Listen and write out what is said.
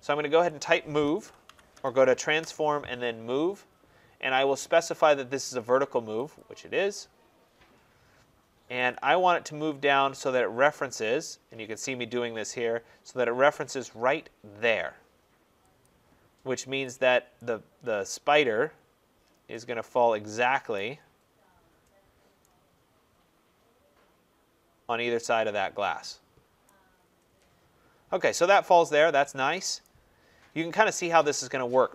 So I'm going to go ahead and type move, or go to transform and then move, and I will specify that this is a vertical move, which it is. And I want it to move down so that it references, and you can see me doing this here, so that it references right there, which means that the spider is going to fall exactly on either side of that glass. Okay, so that falls there. That's nice. You can kind of see how this is going to work.